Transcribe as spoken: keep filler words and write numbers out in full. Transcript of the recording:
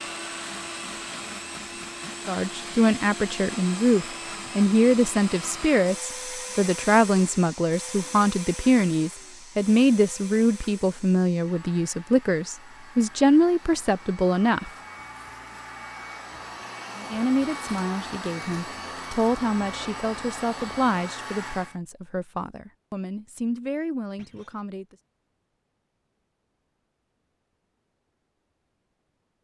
through an aperture in roof, and here the scent of spirits, for the traveling smugglers who haunted the Pyrenees had made this rude people familiar with the use of liquors, was generally perceptible enough. The animated smile she gave him told how much she felt herself obliged for the preference of her father. The woman seemed very willing to accommodate the